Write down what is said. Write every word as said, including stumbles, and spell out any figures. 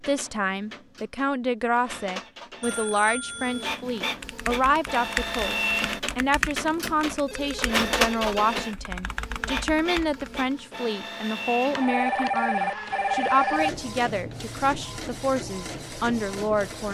This time, the Count de Grasse, with a large French fleet, arrived off the coast, and after some consultation with General Washington, determined that the French fleet and the whole American army should operate together to crush the forces under Lord Cornwallis.